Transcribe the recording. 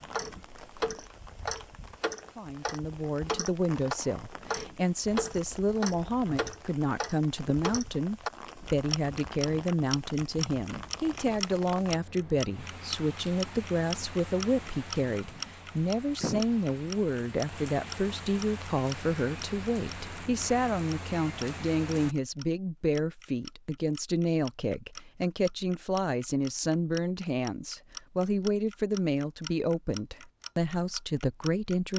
Climb from the board to the window sill, and since this little Mohammed could not come to the mountain, Betty had to carry the mountain to him. He tagged along after Betty, switching at the grass with a whip he carried, never saying a word after that first eager call for her to wait. He sat on the counter, dangling his big bare feet against a nail keg and catching flies in his sunburned hands, while he waited for the mail to be opened. The house, to the great interest